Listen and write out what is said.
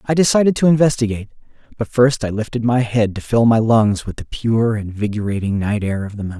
I decided to investigate, but first I lifted my head to fill my lungs with the pure, invigorating night air of the mountain.